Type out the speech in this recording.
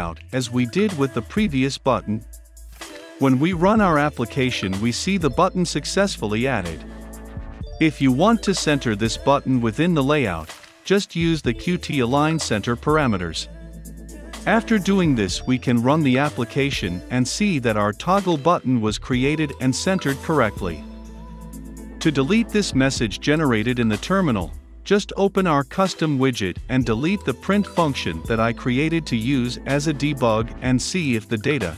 out, as we did with the previous button. When we run our application, we see the button successfully added. If you want to center this button within the layout, just use the Qt Align Center parameters. After doing this, we can run the application and see that our toggle button was created and centered correctly. To delete this message generated in the terminal, just open our custom widget and delete the print function that I created to use as a debug and see if the data